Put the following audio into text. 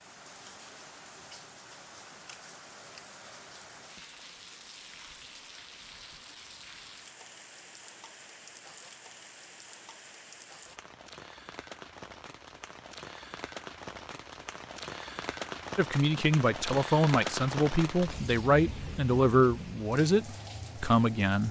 Of communicating by telephone like sensible people, they write and deliver, what is it? Come again.